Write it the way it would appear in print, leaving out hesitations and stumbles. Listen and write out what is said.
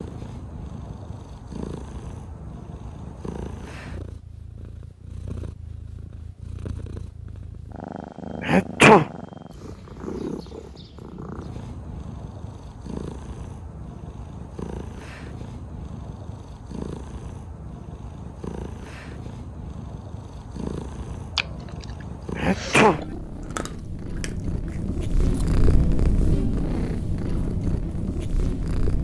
(no speech)